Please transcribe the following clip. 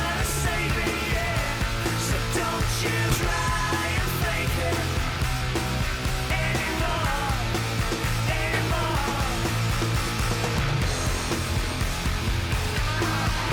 (no speech)